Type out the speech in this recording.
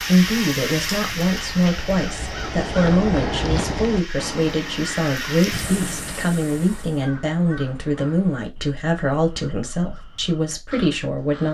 Indeed, it was not once nor twice that for a moment she was fully persuaded she saw a great beast coming leaping and bounding through the moonlight to have her all to himself. She was pretty sure would not